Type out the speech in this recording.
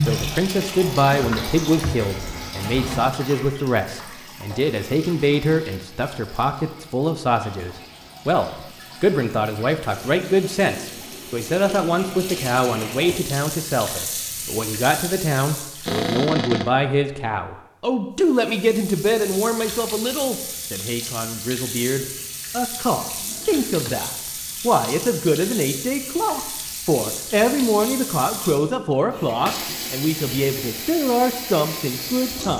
So the princess stood by when the pig was killed, and made sausages with the rest, and did as Hagen bade her, and stuffed her pockets full of sausages. Well, Gudbrand thought his wife talked right good sense, so he set off at once with the cow on his way to town to sell her. But when he got to the town, there was no one who would buy his cow. "Oh, do let me get into bed and warm myself a little," said Hakon Grizzlebeard. "Come, think of that. Why, it's as good as an 8-day clock. For every morning the cock crows at 4 o'clock, and we shall be able to stir our stumps in good time."